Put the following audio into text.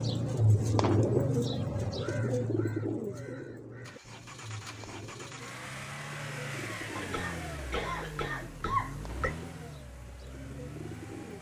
(no speech)